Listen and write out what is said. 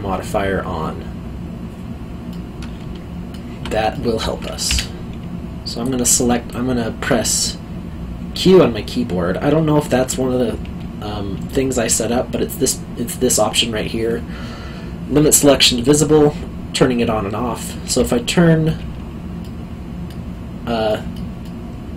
modifier on. That will help us. So I'm going to press Q on my keyboard. I don't know if that's one of the things I set up, but it's this option right here. Limit selection to visible, turning it on and off. So if I turn